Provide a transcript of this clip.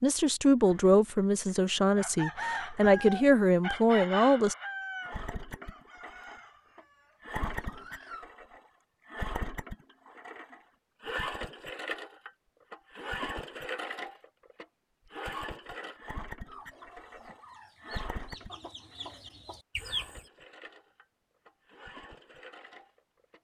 Mr. Struble drove for Mrs. O'Shaughnessy, and I could hear her imploring all the